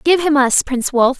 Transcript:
Give him us, Prince Wolf.